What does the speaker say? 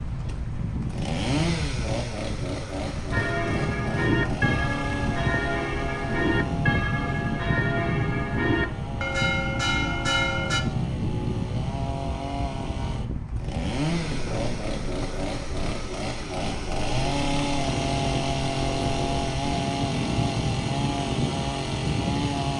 (no speech)